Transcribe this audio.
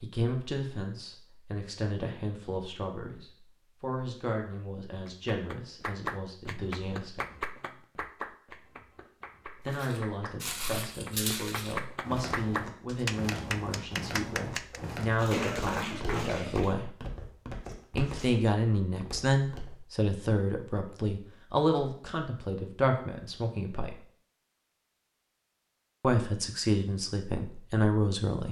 He came up to the fence and extended a handful of strawberries, for his gardening was as generous as it was enthusiastic. Then I realized that the crest of Maybury Hill must be within range of the Martian Seagull, now that the clash was moved out of the way. "Ain't they got any necks then?" said a third abruptly, a little contemplative dark man smoking a pipe. My wife had succeeded in sleeping, and I rose early.